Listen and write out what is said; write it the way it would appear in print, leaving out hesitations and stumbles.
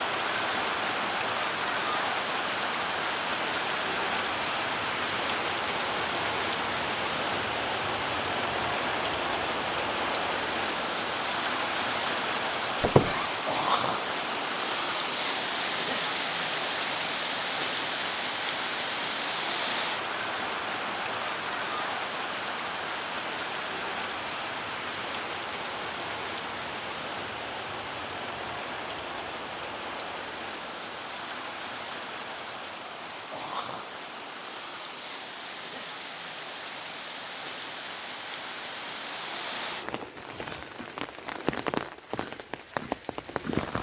(no speech)